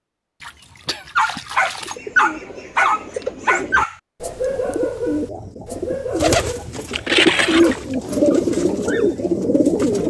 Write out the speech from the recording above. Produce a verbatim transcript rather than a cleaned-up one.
(no speech)